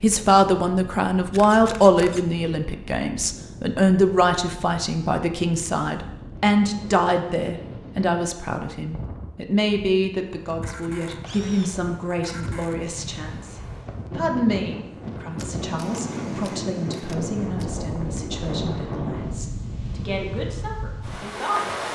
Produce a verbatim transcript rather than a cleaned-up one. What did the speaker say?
His father won the crown of Wild Olive in the Olympic Games and earned the right of fighting by the king's side, and died there, and I was proud of him. It may be that the gods will yet give him some great and glorious chance. Pardon me, cried Sir Charles, promptly interposing and understanding the situation at a glance. To get a good supper, we thought.